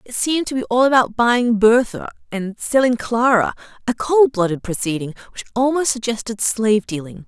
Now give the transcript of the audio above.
It seemed to be all about buying Bertha and selling Clara, a cold-blooded proceeding which almost suggested slave dealing.